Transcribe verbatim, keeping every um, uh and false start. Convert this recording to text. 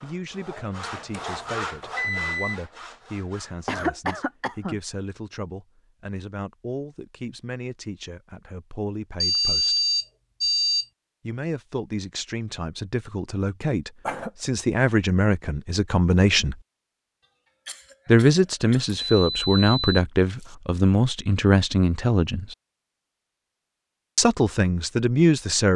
He usually becomes the teacher's favourite, and no wonder. He always has his lessons, he gives her little trouble, and is about all that keeps many a teacher at her poorly paid post. You may have thought these extreme types are difficult to locate, since the average American is a combination. Their visits to Missus Phillips were now productive of the most interesting intelligence. Subtle things that amuse the